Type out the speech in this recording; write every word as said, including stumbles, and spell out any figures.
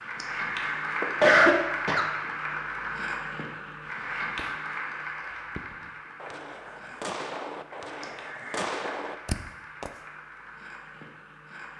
(no speech)